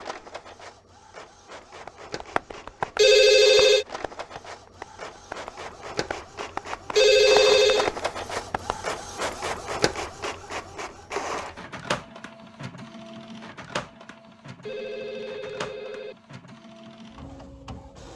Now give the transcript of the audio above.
(no speech)